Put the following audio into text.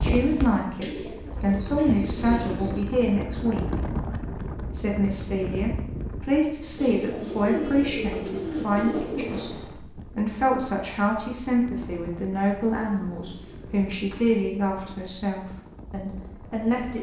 "Choose like it, then film this Santa will be here next week," said Miss Celia, pleased to see that the boy appreciated the fine pictures, and felt such hearty sympathy with the noble animals whom she dearly loved herself, and left it